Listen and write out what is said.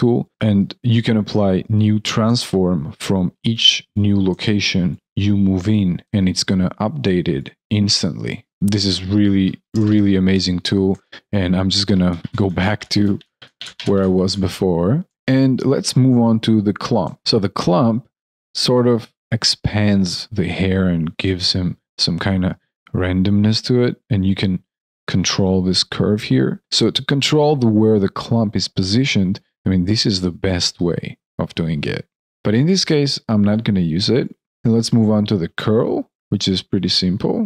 tool, and you can apply new transform from each new location you move in, and it's gonna update it instantly. This is really, really amazing tool, and I'm just gonna go back to where I was before, and let's move on to the clump. So the clump sort of expands the hair and gives him some kind of randomness to it, and you can control this curve here. So to control where the clump is positioned, I mean, this is the best way of doing it. But in this case, I'm not going to use it. And let's move on to the curl, which is pretty simple.